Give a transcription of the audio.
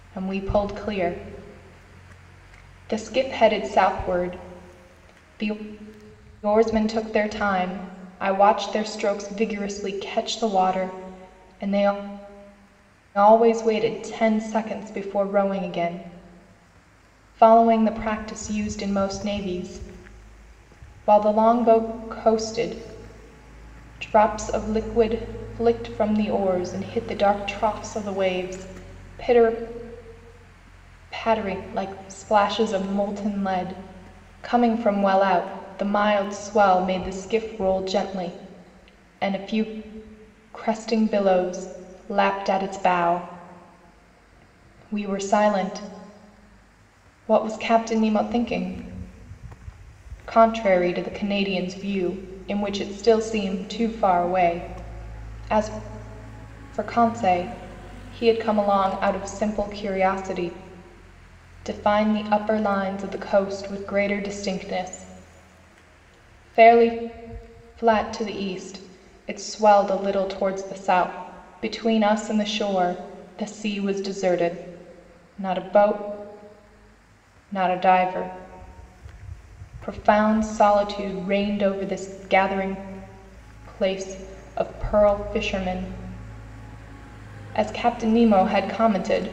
and we pulled clear. The skiff headed southward. The oarsmen took their time. I watched their strokes vigorously catch the water, and they always waited 10 seconds before rowing again, following the practice used in most navies. While the longboat coasted, drops of liquid flicked from the oars and hit the dark troughs of the waves, pattering like splashes of molten lead. Coming from well out, the mild swell made the skiff roll gently, and a few cresting billows lapped at its bow. We were silent. What was Captain Nemo thinking? Contrary to the Canadian's view, in which it still seemed too far away. As for Conseil, he had come along out of simple curiosity, to find the upper lines of the coast with greater distinctness. Fairly flat to the east, it swelled a little towards the south. Between us and the shore, the sea was deserted. Not a boat, not a diver. Profound solitude reigned over this gathering place of pearl fishermen. As Captain Nemo had commented,